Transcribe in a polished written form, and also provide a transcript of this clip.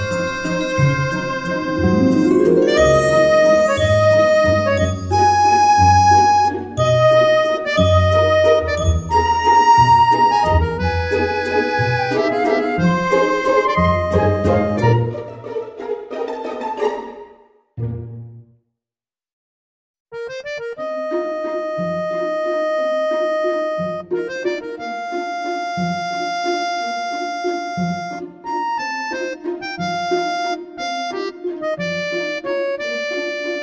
(no speech)